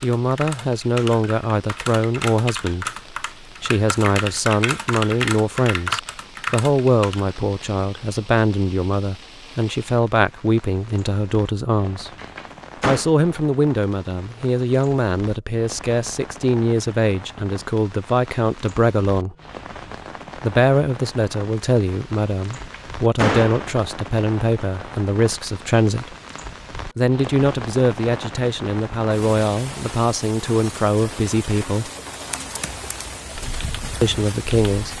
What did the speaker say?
Your mother has no longer either throne or husband. She has neither son, money, nor friends. The whole world, my poor child, has abandoned your mother, and she fell back, weeping, into her daughter's arms. I saw him from the window, madame. He is a young man that appears scarce 16 years of age, and is called the Viscount de Bragelonne. The bearer of this letter will tell you, madame, what I dare not trust to pen and paper, and the risks of transit. Then did you not observe the agitation in the Palais Royal, the passing to and fro of busy people? The position of the king is,